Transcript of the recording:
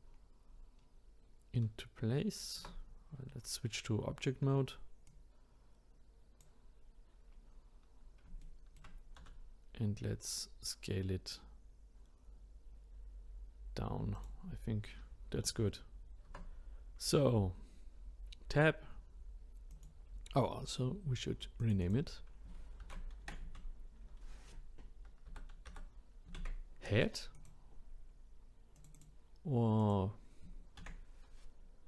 into place. Let's switch to object mode. And let's scale it down. I think that's good. So tab. Oh, also we should rename it. Head or